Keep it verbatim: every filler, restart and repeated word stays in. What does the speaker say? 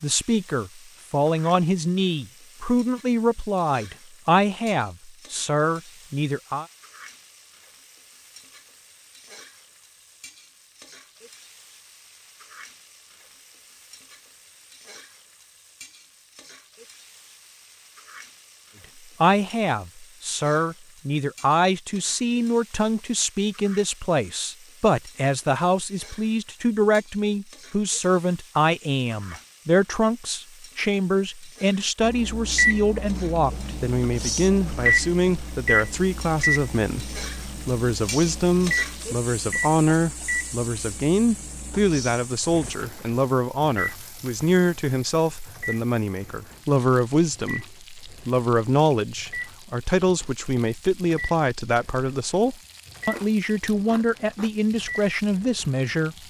The speaker, falling on his knee, prudently replied, "I have, sir, neither I..." I have, sir, neither eyes to see nor tongue to speak in this place, but as the house is pleased to direct me, whose servant I am." Their trunks, chambers, and studies were sealed and locked. Then we may begin by assuming that there are three classes of men: lovers of wisdom, lovers of honor, lovers of gain, clearly that of the soldier and lover of honor, who is nearer to himself than the moneymaker. Lover of wisdom, lover of knowledge, are titles which we may fitly apply to that part of the soul. Not leisure to wonder at the indiscretion of this measure,